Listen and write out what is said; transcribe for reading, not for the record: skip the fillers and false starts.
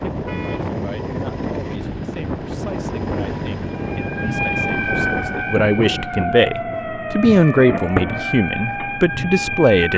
Right? Not always say precisely what I think, at least I say precisely what I wish to convey. To be ungrateful may be human, but to display it